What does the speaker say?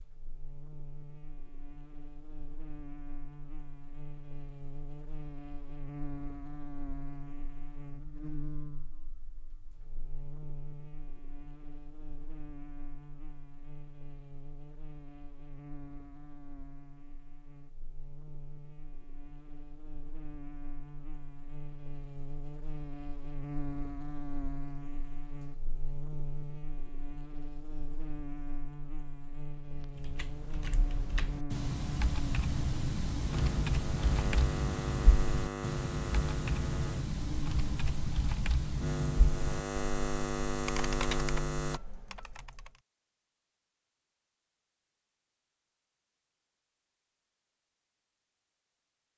(no speech)